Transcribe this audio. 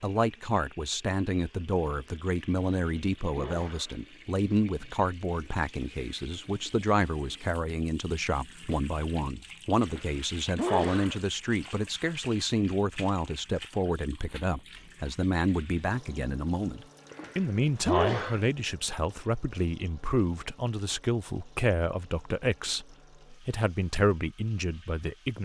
A light cart was standing at the door of the great millinery depot of Elvaston, laden with cardboard packing cases, which the driver was carrying into the shop one by one. One of the cases had fallen into the street, but it scarcely seemed worthwhile to step forward and pick it up, as the man would be back again in a moment. In the meantime, her ladyship's health rapidly improved under the skillful care of Dr. X. It had been terribly injured by the ignorance